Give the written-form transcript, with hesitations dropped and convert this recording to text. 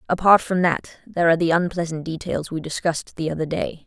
Apart from that, there are the unpleasant details we discussed the other day.